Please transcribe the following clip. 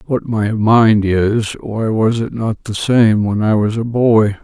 what my mind is. Why was it not the same when I was a boy?